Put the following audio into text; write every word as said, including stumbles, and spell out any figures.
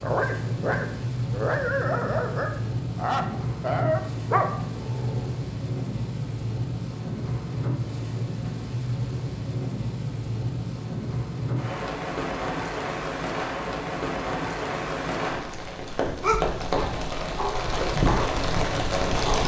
(no speech)